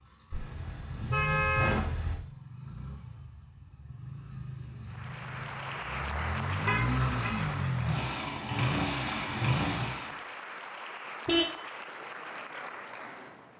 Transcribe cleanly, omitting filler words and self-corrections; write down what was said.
(no speech)